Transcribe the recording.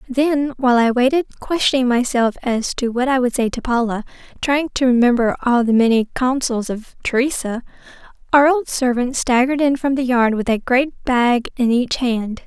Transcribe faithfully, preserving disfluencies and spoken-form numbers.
Then, while I waited, questioning myself as to what I would say to Paula, trying to remember all the many counsels of Teresa, our old servant staggered in from the yard with a great bag in each hand.